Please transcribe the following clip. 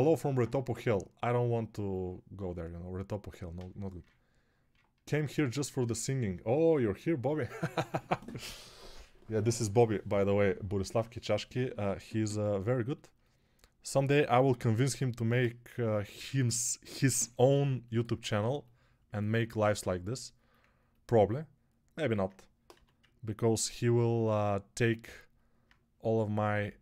Hello from Retopo Hill. I don't want to go there, you know. Retopo Hill, no, not good. Came here just for the singing. Oh, you're here, Bobby. Yeah, this is Bobby, by the way, Borislav Kichashki. He's very good. Someday I will convince him to make his own YouTube channel and make lives like this. Probably. Maybe not. Because he will take all of my